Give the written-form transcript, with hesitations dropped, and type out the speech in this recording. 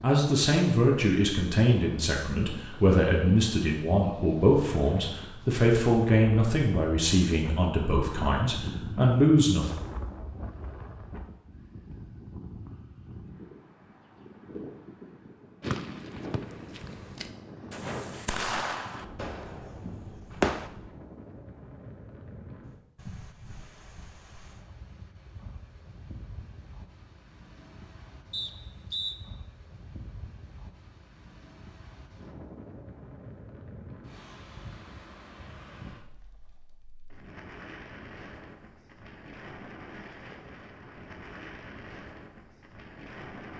As the same virtue is contained in sacrament, whether administered in one or both forms, the faithful gain nothing by receiving under both kinds, and lose nothing.